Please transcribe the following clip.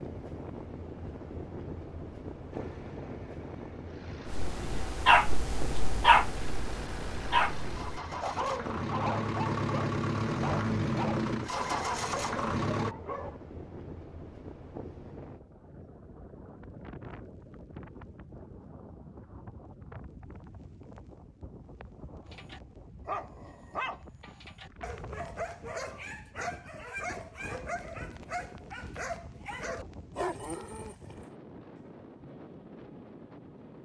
(no speech)